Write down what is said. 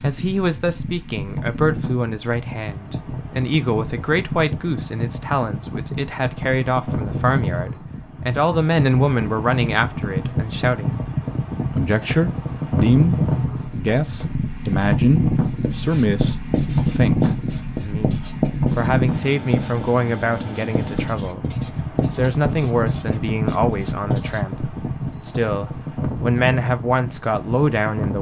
As he was thus speaking, a bird flew on his right hand, an eagle with a great white goose in its talons which it had carried off from the farmyard, and all the men and women were running after it and shouting. Conjecture, deem, guess, imagine, surmise, think. Me, for having saved me from going about and getting into trouble. There's nothing worse than being always on the tramp. Still, when men have once got low down in the